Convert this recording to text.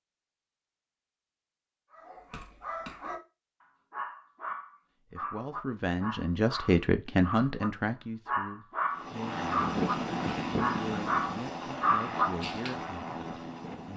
If wealth, revenge, and just hatred can hunt and track you through your life, you will yet be called to a dear accomplishment.